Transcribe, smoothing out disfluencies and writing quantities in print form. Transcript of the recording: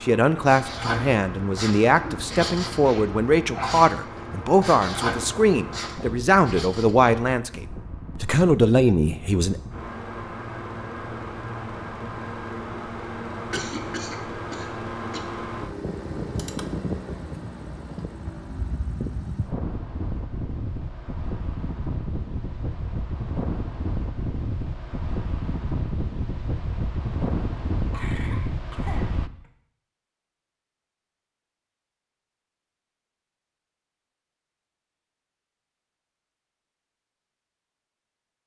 She had unclasped her hand and was in the act of stepping forward when Rachel caught her in both arms with a scream that resounded over the wide landscape. To Colonel Delaney, he was an...